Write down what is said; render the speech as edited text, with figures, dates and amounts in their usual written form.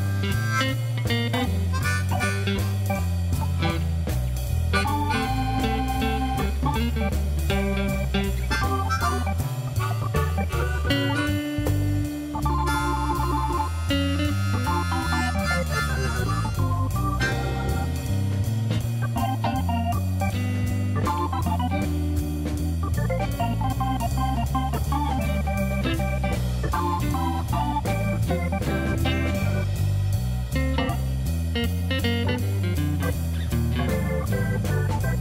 (no speech)